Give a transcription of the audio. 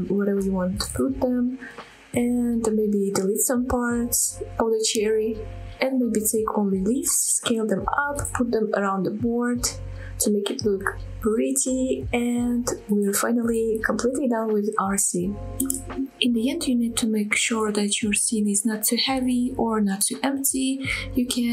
whatever you want to put them, and maybe delete some parts of the cherry, and maybe take only leaves, scale them up, put them around the board to make it look pretty, and we're finally completely done with our scene. In the end, you need to make sure that your scene is not too heavy or not too empty. You can